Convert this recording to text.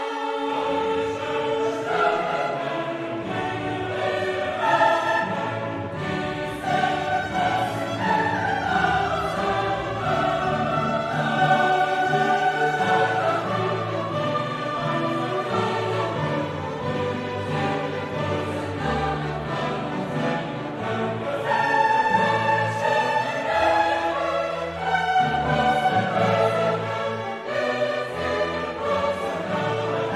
(no speech)